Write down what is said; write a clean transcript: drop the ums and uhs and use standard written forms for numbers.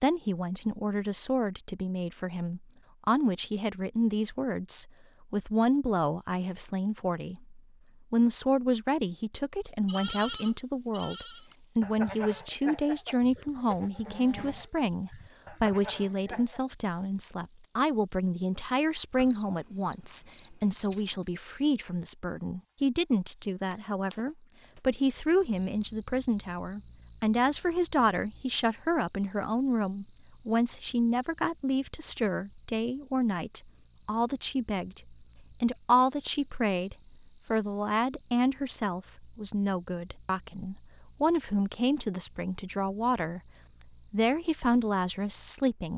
Then he went and ordered a sword to be made for him, on which he had written these words, "With one blow I have slain 40. When the sword was ready, he took it and went out into the world, and when he was 2 days' journey from home, he came to a spring, by which he laid himself down and slept. I will bring the entire spring home at once, and so we shall be freed from this burden." He didn't do that, however, but he threw him into the prison tower, and as for his daughter, he shut her up in her own room, whence she never got leave to stir, day or night, all that she begged, and all that she prayed, for the lad and herself was no good. Draken, one of whom came to the spring to draw water. There he found Lazarus sleeping.